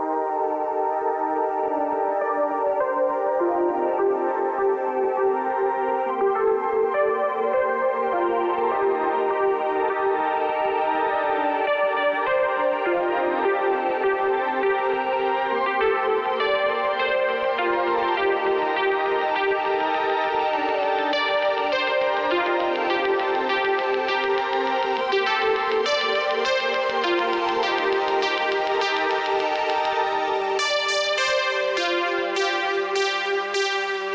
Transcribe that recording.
(no speech)